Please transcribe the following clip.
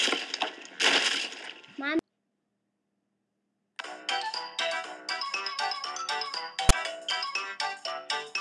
(no speech)